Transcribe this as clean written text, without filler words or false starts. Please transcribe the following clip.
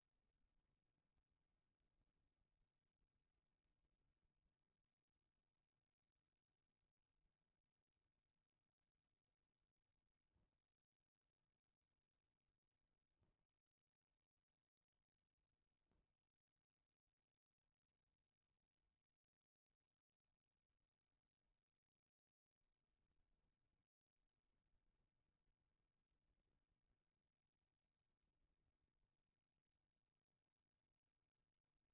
(no speech)